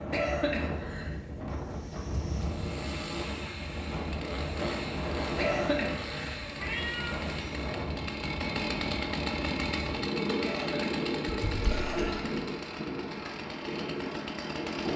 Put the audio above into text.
(no speech)